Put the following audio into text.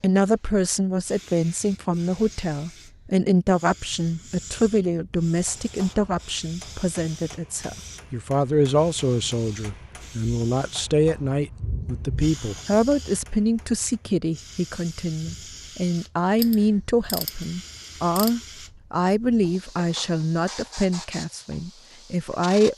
Another person was advancing from the hotel. An interruption, a trivial domestic interruption, presented itself. Your father is also a soldier and will not stay at night with the people. Herbert is pinning to see Kitty, he continued, and I mean to help him. I believe I shall not offend Catherine if I